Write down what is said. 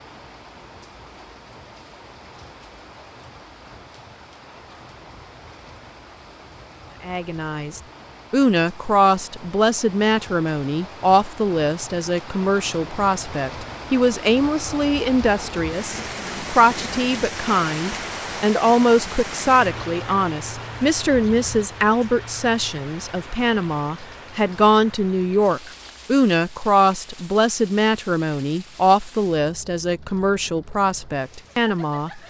Agonized. Una crossed Blessed Matrimony off the list as a commercial prospect. He was aimlessly industrious, crotchety but kind, and almost quixotically honest. Mr. and Mrs. Albert Sessions of Panama had gone to New York. Una crossed Blessed Matrimony off the list as a commercial prospect. Panama